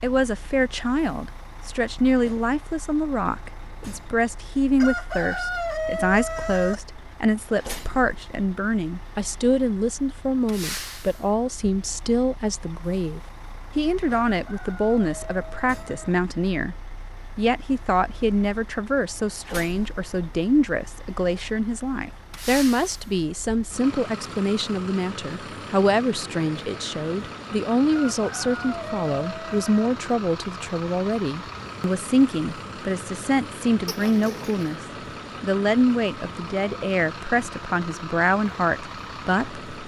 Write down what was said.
It was a fair child, stretched nearly lifeless on the rock, its breast heaving with thirst, its eyes closed, and its lips parched and burning. I stood and listened for a moment, but all seemed still as the grave. He entered on it with the boldness of a practiced mountaineer. Yet he thought he had never traversed so strange or so dangerous a glacier in his life. There must be some simple explanation of the matter, however strange it showed. The only result certain to follow was more trouble to the troubled already. It was sinking, but its descent seemed to bring no coolness. The leaden weight of the dead air pressed upon his brow and heart, but,